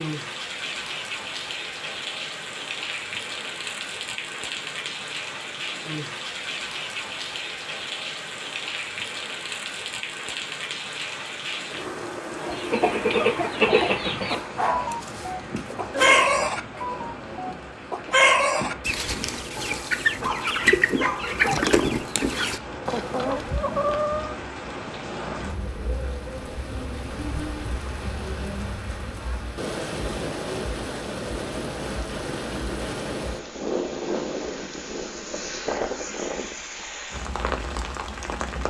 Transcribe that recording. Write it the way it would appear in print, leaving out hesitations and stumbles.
(no speech)